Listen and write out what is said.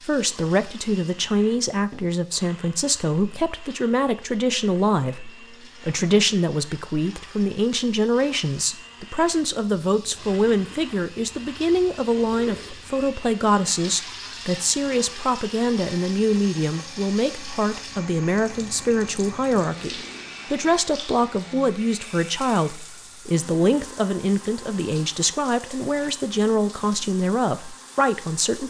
First, the rectitude of the Chinese actors of San Francisco who kept the dramatic tradition alive, a tradition that was bequeathed from the ancient generations. The presence of the Votes for Women figure is the beginning of a line of photoplay goddesses that serious propaganda in the new medium will make part of the American spiritual hierarchy. The dressed-up block of wood used for a child is the length of an infant of the age described and wears the general costume thereof, right on certain